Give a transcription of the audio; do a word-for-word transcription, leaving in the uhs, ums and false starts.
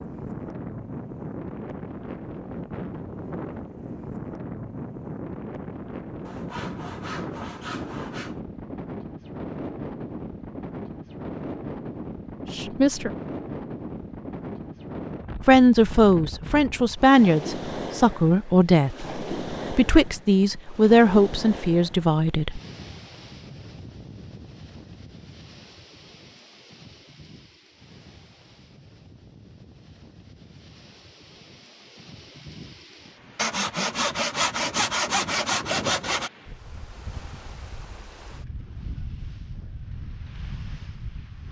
Shh, mister. Friends or foes, French or Spaniards, succour or death. Betwixt these were their hopes and fears divided.